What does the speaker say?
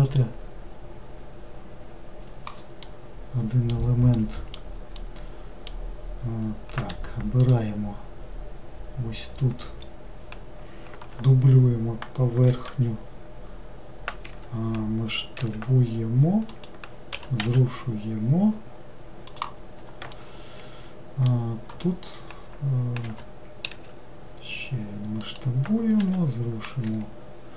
один елемент. Так, обираємо ось тут, дублюємо поверхню, масштабуємо, зрушуємо. Тут ще масштабуємо, зрушимо